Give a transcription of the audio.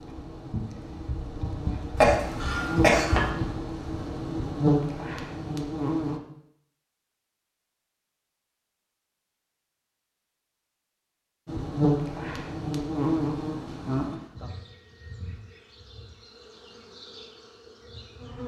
(no speech)